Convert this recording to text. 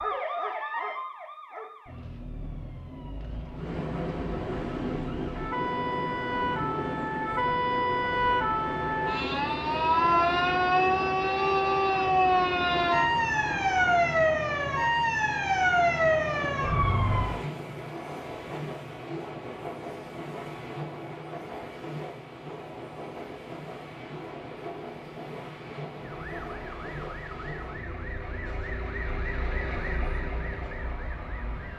(no speech)